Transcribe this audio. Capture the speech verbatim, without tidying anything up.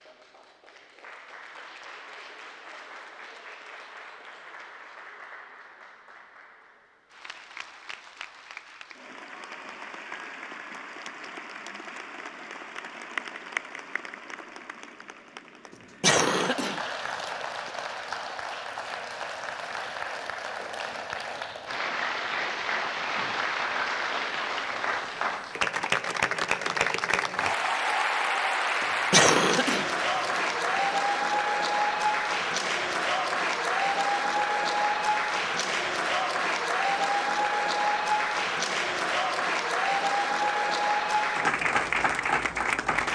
(no speech)